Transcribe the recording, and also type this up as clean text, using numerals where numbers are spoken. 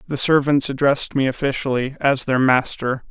The servants addressed me officially as their master.